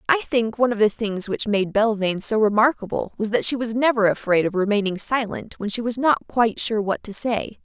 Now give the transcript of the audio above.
I think one of the things which made Belvane so remarkable was that she was never afraid of remaining silent when she was not quite sure what to say.